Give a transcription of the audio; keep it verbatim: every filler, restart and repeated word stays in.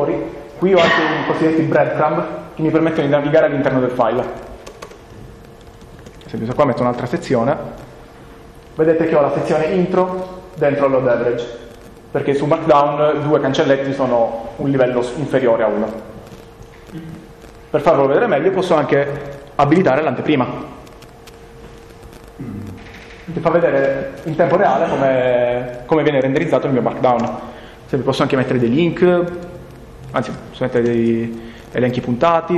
Qui ho anche i cosiddetti breadcrumb che mi permettono di navigare all'interno del file. Ad esempio, se qua metto un'altra sezione, vedete che ho la sezione intro dentro load average, perché su Markdown due cancelletti sono un livello inferiore a uno. Per farvelo vedere meglio posso anche abilitare l'anteprima, che fa vedere in tempo reale come, come viene renderizzato il mio Markdown. Se posso anche mettere dei link, anzi posso mettere dei elenchi puntati,